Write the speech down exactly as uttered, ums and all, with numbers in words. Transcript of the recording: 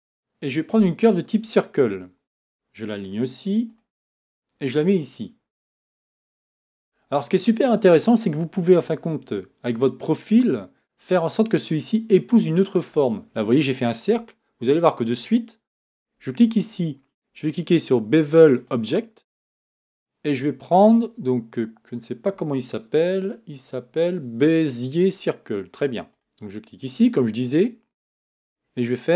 Et je vais prendre une curve de type circle. Je l'aligne aussi et je la mets ici. Alors ce qui est super intéressant, c'est que vous pouvez, en fin de compte, avec votre profil, faire en sorte que celui-ci épouse une autre forme. Là, vous voyez, j'ai fait un cercle. Vous allez voir que de suite, je clique ici. Je vais cliquer sur Bevel Object. Et je vais prendre, donc, je ne sais pas comment il s'appelle. Il s'appelle Bezier Circle. Très bien. Donc je clique ici, comme je disais. Et je vais faire